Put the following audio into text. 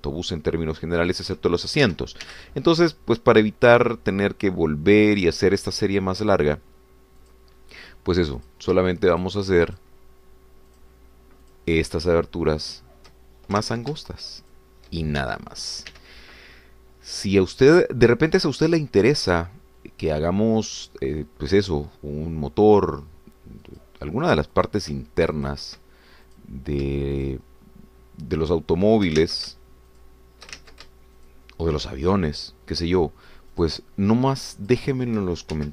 autobús en términos generales, excepto los asientos. Entonces, pues para evitar tener que volver y hacer esta serie más larga, pues eso, solamente vamos a hacer estas aberturas más angostas y nada más. Si a usted, de repente a usted le interesa que hagamos, pues eso, un motor, alguna de las partes internas de los automóviles o de los aviones, qué sé yo, pues nomás déjenmelo en los comentarios.